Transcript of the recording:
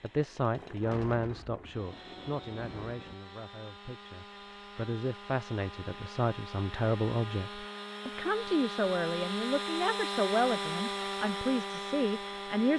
At this sight the young man stopped short, not in admiration of Raphael's picture, but as if fascinated at the sight of some terrible object. "I've come to you so early, and you're looking ever so well again, I'm pleased to see, and here's